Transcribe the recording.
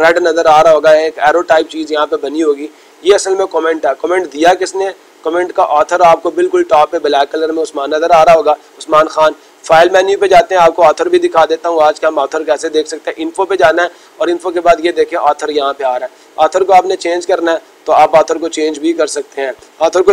Red नज़र आ रहा होगा, एक एरो टाइप चीज़ यहाँ पे बनी होगी, ये असल में कमेंट है। कमेंट दिया किसने? कमेंट का ऑथर आपको बिल्कुल टॉप पे ब्लैक कलर में उस्मान नज़र आ रहा होगा, उस्मान खान। फाइल मेन्यू पे जाते हैं, आपको ऑथर भी दिखा देता हूँ आज का हम ऑथर कैसे देख सकते हैं। इन्फो पे जाना है और इन्फो के बाद ये देखिए ऑथर यहाँ पे आ रहा है। ऑथर को आपने चेंज करना है तो आप ऑथर को चेंज भी कर सकते हैं। ऑथर को